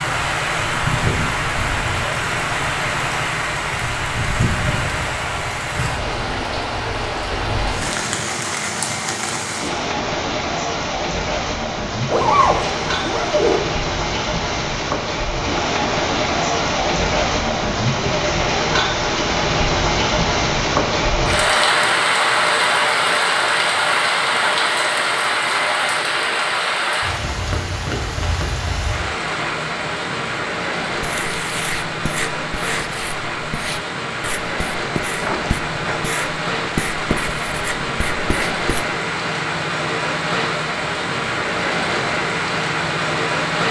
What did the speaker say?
(no speech)